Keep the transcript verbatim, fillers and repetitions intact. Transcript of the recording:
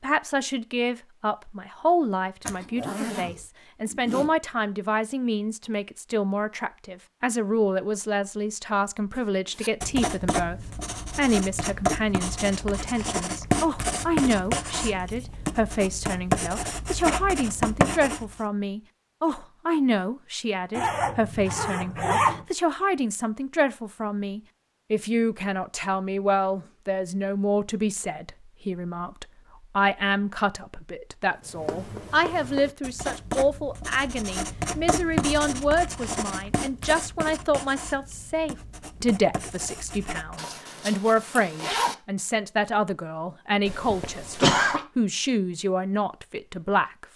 Perhaps I should give up my whole life to my beautiful face and spend all my time devising means to make it still more attractive. As a rule, it was Leslie's task and privilege to get tea for them both. Annie missed her companion's gentle attentions. "Oh, I know," she added, her face turning pale, "that you're hiding something dreadful from me. Oh, I know," she added, her face turning pale, "that you're hiding something dreadful from me." "If you cannot tell me, well, there's no more to be said," he remarked. "I am cut up a bit, that's all." "I have lived through such awful agony. Misery beyond words was mine, and just when I thought myself safe." "To death for sixty pounds, and were afraid, and sent that other girl, Annie Colchester, whose shoes you are not fit to black,